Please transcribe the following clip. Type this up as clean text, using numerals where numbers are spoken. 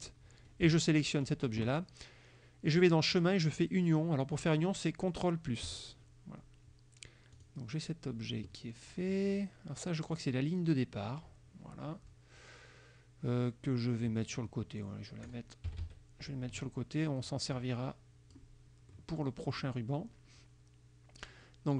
et je sélectionne cet objet-là. Et je vais dans chemin et je fais union. Alors pour faire union, c'est CTRL+. Voilà. Donc j'ai cet objet qui est fait. Alors ça, je crois que c'est la ligne de départ. Voilà. Que je vais mettre sur le côté. Voilà, je vais le mettre sur le côté. On s'en servira pour le prochain ruban. Donc